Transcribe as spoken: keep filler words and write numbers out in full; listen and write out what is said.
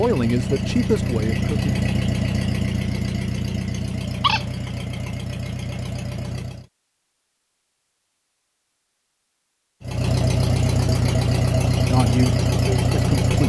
Boiling is the cheapest way of cooking. Not you.